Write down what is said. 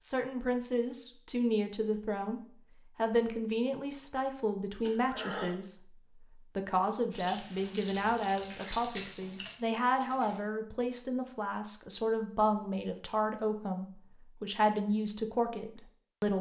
Certain princes, too near to the throne, have been conveniently stifled between mattresses, the cause of death being given out as apoplexy. They had, however, placed in the flask a sort of bung made of tarred oakum, which had been used to cork it.